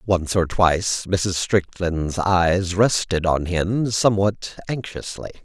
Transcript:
Once or twice Mrs. Strickland's eyes rested on him somewhat anxiously.